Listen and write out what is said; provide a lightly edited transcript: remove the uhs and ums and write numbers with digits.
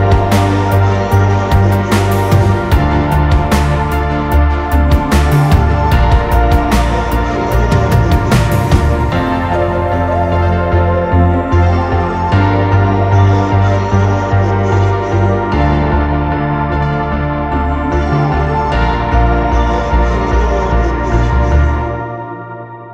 (no speech)